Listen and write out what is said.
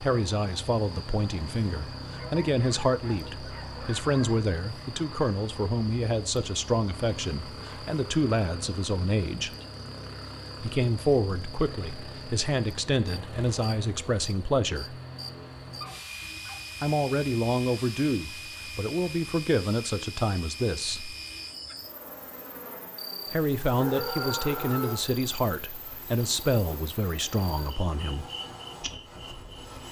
Harry's eyes followed the pointing finger, and again his heart leaped. His friends were there, the 2 colonels for whom he had such a strong affection, and the 2 lads of his own age. He came forward quickly, his hand extended and his eyes expressing pleasure. "I'm already long overdue, but it will be forgiven at such a time as this." Harry found that he was taken into the city's heart, and a spell was very strong upon him.